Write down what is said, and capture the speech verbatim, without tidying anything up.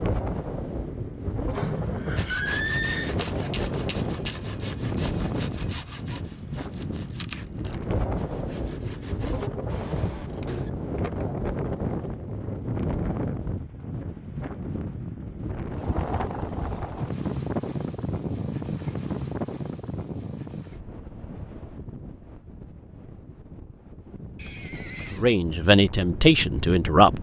Range of any temptation to interrupt.